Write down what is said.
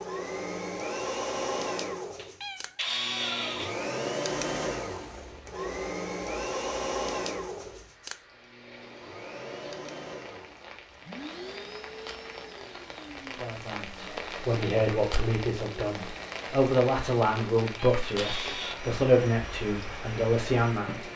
Bloody heard what Lucas have done. Over the latter land will buttress the son of Neptune and Elysiana,